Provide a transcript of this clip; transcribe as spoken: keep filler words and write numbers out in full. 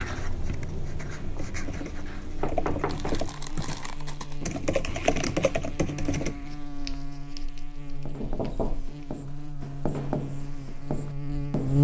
(no speech)